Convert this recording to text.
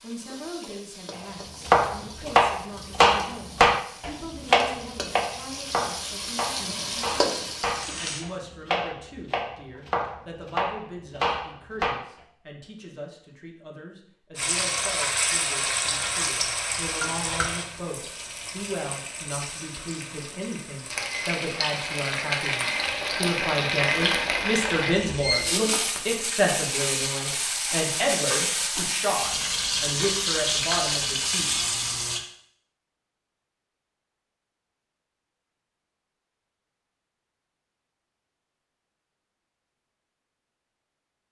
When several days had elapsed, and the prince had not returned home, people began to wonder why it was that he had not returned. And you must remember too, dear, that the Bible bids us be courteous and teaches us to treat others as we ourselves treated and treated. With a long line of both, do well not to be pleased with anything that would add to our happiness. He replied gently. Mr. Dinsmore looked excessively annoyed, and Edward was shocked and wished her at the bottom of the sea.